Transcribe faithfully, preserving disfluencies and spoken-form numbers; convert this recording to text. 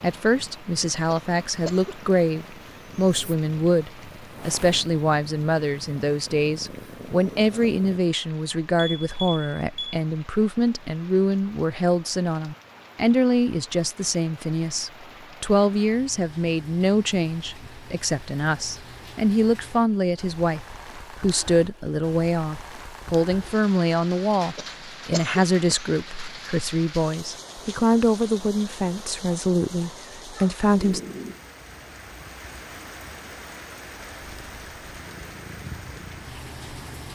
At first, Missus Halifax had looked grave. Most women would, especially wives and mothers in those days, when every innovation was regarded with horror and improvement and ruin were held synonymous. Enderley is just the same, Phineas. Twelve years have made no change, except in us. And he looked fondly at his wife, who stood a little way off, holding firmly on the wall, in a hazardous group, her three boys. He climbed over the wooden fence resolutely, and found himself